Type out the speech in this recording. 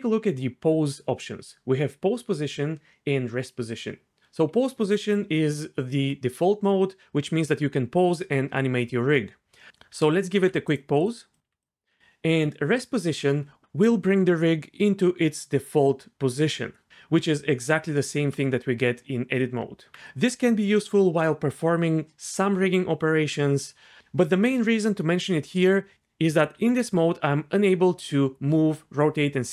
a look at the pose options. We have pose position and rest position. So pose position is the default mode, which means that you can pose and animate your rig. So let's give it a quick pose. And rest position will bring the rig into its default position, which is exactly the same thing that we get in edit mode. This can be useful while performing some rigging operations, but the main reason to mention it here is that in this mode, I'm unable to move, rotate, and